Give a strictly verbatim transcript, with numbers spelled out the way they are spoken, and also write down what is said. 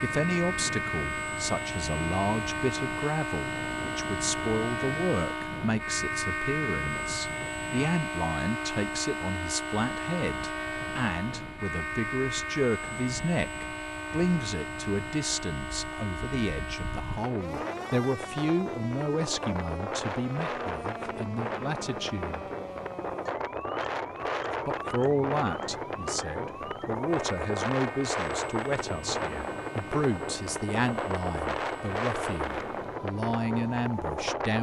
If any obstacle, such as a large bit of gravel, which would spoil the work, makes its appearance, the antlion takes it on his flat head and, with a vigorous jerk of his neck, flings it to a distance over the edge of the hole. There were few or no Eskimo to be met with in that latitude. But for all that, he said, the water has no business to wet us here. The brute is the antlion, the ruffian, lying in ambush down